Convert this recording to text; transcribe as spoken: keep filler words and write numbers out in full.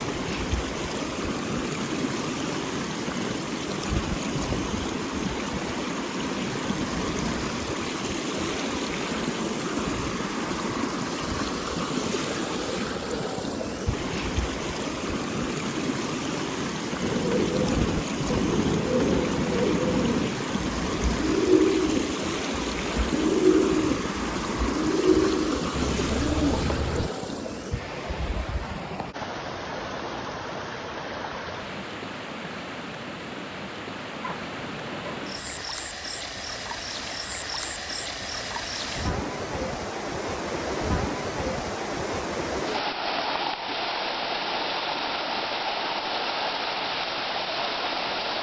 (no speech)